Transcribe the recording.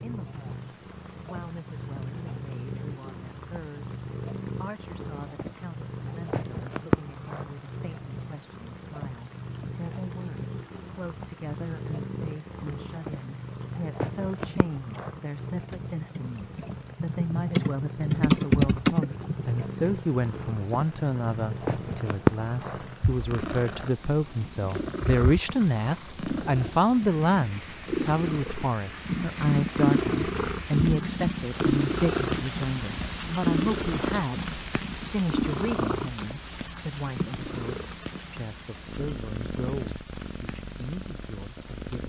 In the hall, while Mrs. Welland and the maid remarked at hers, Archer saw that the Countess and Glenville was looking at him with a faintly questioning smile. There they were, close together and safe and shut in, yet so changed their separate destinies that they might as well have been half the world apart. And so he went from one to another, till at last he was referred to the Pope himself. They reached a ness, and found the land covered with forest. Her eyes darkened, and he expected an indignant rejoinder. "But I hope you had finished your reading, Henry," his wife interposed. "Chests of silver and gold, which Mrs. George had given